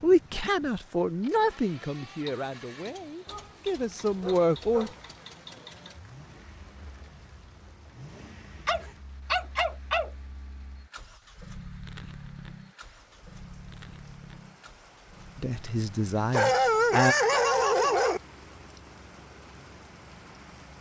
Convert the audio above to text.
We cannot for nothing come here and away. Give us some work or... That his desire.